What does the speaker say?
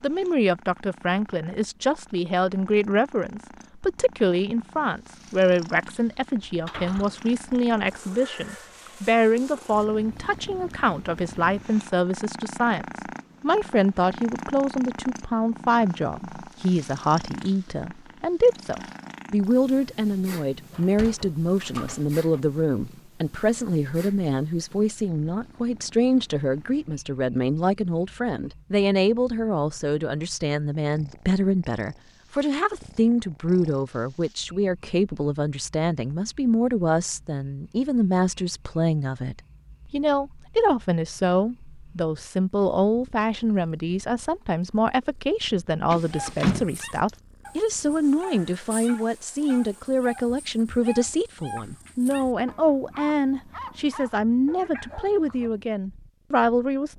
The memory of Dr. Franklin is justly held in great reverence, particularly in France, where a waxen effigy of him was recently on exhibition, bearing the following touching account of his life and services to science. My friend thought he would close on the 2-pound-5 job. He is a hearty eater, and did so. Bewildered and annoyed, Mary stood motionless in the middle of the room, and presently heard a man whose voice seemed not quite strange to her greet Mr. Redmain like an old friend. They enabled her also to understand the man better and better, for to have a thing to brood over which we are capable of understanding must be more to us than even the master's playing of it. You know, it often is so. Those simple old-fashioned remedies are sometimes more efficacious than all the dispensary stuff. It is so annoying to find what seemed a clear recollection prove a deceitful one. No, and oh, Anne, she says I'm never to play with you again. Rivalry was